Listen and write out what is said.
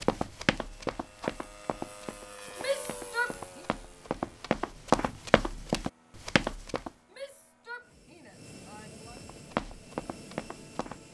(no speech)